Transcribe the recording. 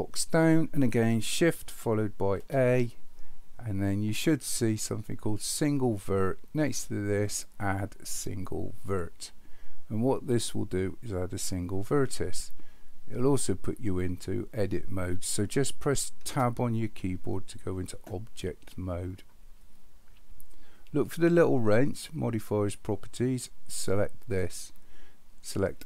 box down, and again shift followed by A, and then you should see something called single vert next to this, add single vert. And what this will do is add a single vertex. It'll also put you into edit mode, so just press tab on your keyboard to go into object mode. Look for the little wrench, modifiers, properties, select this, select